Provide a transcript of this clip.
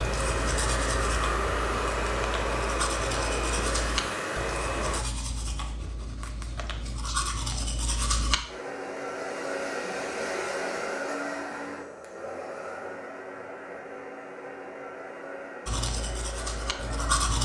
(no speech)